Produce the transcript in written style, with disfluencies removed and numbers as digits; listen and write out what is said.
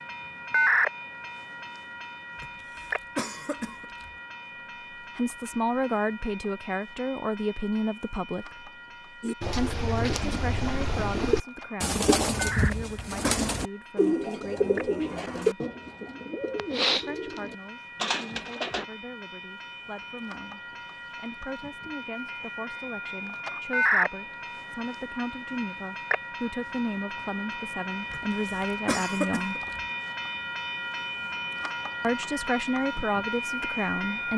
Hence the small regard paid to a character or the opinion of the public. Hence the large discretionary prerogatives of the crown, and danger which might have ensued from too great imitation of them. The French cardinals, as soon as they recovered their liberty, fled from Rome, and protesting against the forced election, chose Robert, son of the Count of Geneva, who took the name of Clement VII and resided at Avignon. Large discretionary prerogatives of the crown, and